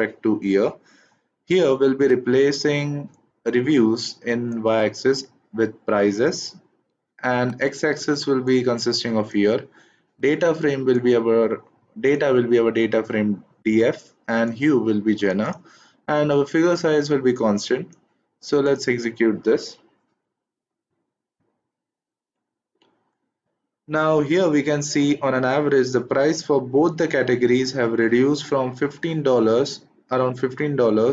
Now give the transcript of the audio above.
respect to year. Here we'll be replacing reviews in y-axis with prices, and x-axis will be consisting of year. Data frame will be our data frame df, and hue will be Jenna, and our figure size will be constant. So let's execute this. Now here we can see on an average the price for both the categories have reduced from around $15